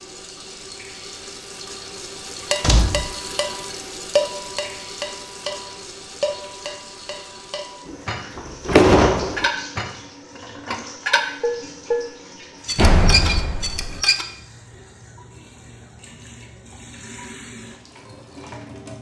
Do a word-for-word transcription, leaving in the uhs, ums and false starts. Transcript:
(no speech)